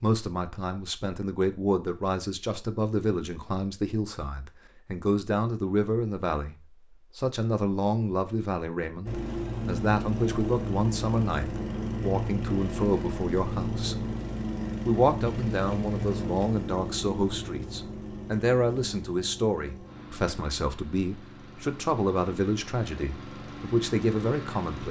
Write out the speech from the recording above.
Most of my time was spent in the great wood that rises just above the village and climbs the hillside, and goes down to the river and the valley. Such another long, lovely valley, Raymond, as that on which we looked one summer night, walking to and fro before your house. We walked up and down one of those long and dark Soho streets, and there I listened to his story, professed myself to be, should trouble about a village tragedy, of which they gave a very commonplace